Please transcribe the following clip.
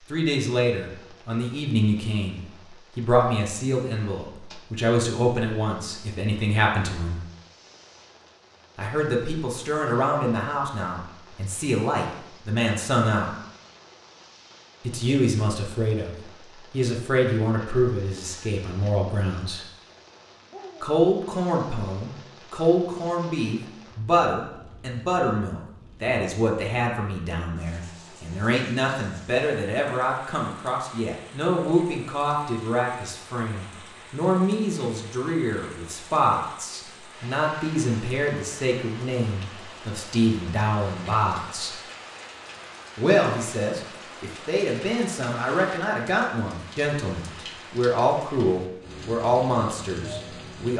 3 days later, on the evening you came, he brought me a sealed envelope, which I was to open at once if anything happened to him. I heard the people stirring around in the house now, and see a light, the man sung out. It's you he's most afraid of. He is afraid you won't approve of his escape on moral grounds. Cold corn pone, cold corned beef, butter, and buttermilk. That is what they had for me down there. And there ain't nothing better that ever I've come across yet. No whooping cough did rack his frame, nor measles drear with spots. Not these impaired the sacred name of Stephen Dowling Botts. Well, he says, if they'd have been some, I reckon I'd have got one. Gentlemen, we're all cruel, we're all monsters. We